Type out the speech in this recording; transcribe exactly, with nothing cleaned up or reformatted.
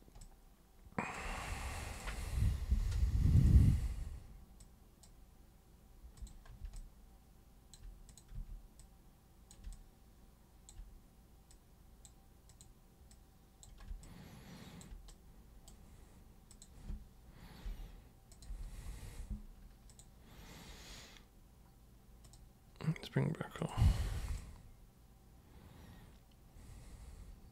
Let's bring it back up.